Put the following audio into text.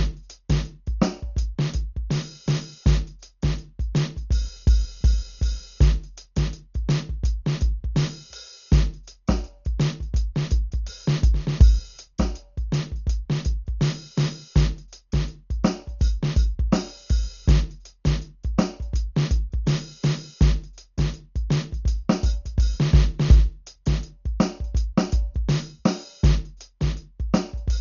(no speech)